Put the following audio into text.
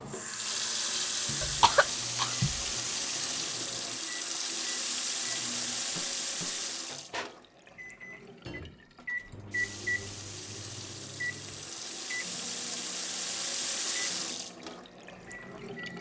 (no speech)